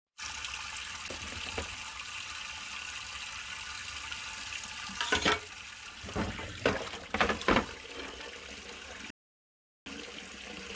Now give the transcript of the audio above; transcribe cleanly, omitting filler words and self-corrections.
(no speech)